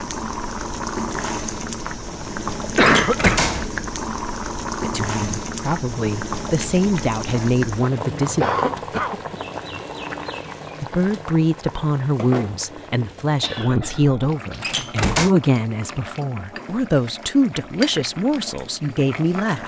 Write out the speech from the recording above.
Probably the same doubt had made one of the dissident. The bird breathed upon her wounds, and the flesh at once healed over and grew again as before. "Were those 2 delicious morsels you gave me left?"